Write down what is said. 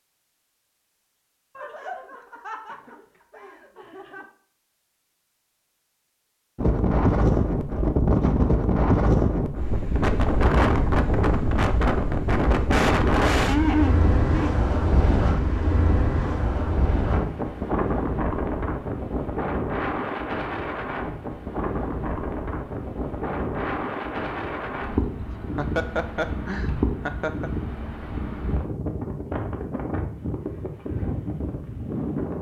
(no speech)